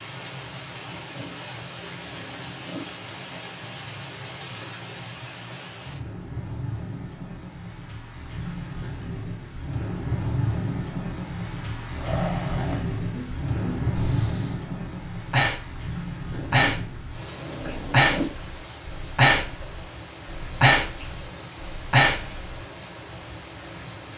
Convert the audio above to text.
(no speech)